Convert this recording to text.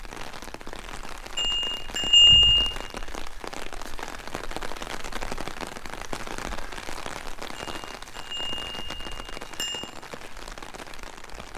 (no speech)